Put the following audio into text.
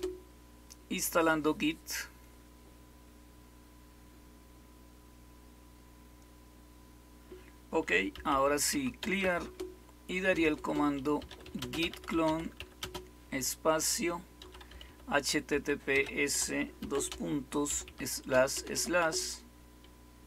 instalando Git. Ok, ahora sí, clear, y daría el comando git clone espacio https://